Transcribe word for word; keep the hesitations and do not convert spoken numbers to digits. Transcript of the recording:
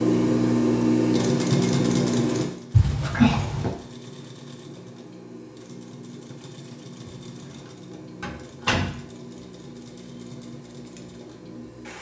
Oke.